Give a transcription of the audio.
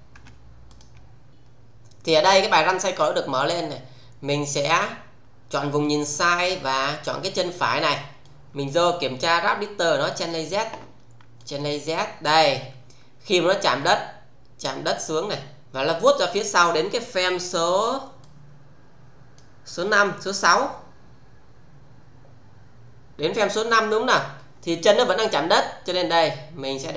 Thì ở đây cái bài run cycle được mở lên này. Mình sẽ chọn vùng nhìn sai và chọn cái chân phải này. Mình vô kiểm tra wrap editor nó channel Z. Đây. Khi mà nó chạm đất xuống này và nó vuốt ra phía sau đến cái frame số 5, số 6. Đến frame số 5 đúng không nào? Thì chân nó vẫn đang chạm đất, cho nên đây mình sẽ